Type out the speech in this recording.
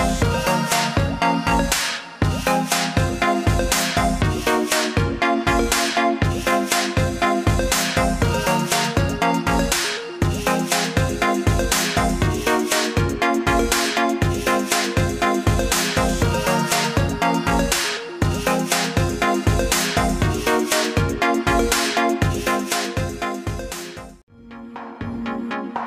(no speech)